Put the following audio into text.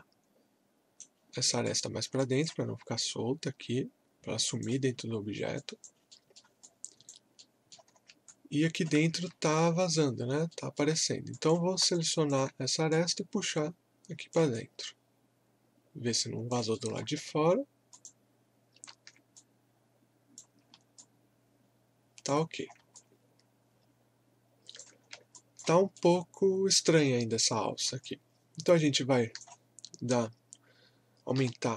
essa aresta mais para dentro, para não ficar solta aqui, para sumir dentro do objeto. E aqui dentro está vazando, né? Está aparecendo. Então eu vou selecionar essa aresta e puxar aqui para dentro. Ver se não vazou do lado de fora. Tá ok. Tá um pouco estranha ainda essa alça aqui. Então a gente vai aumentar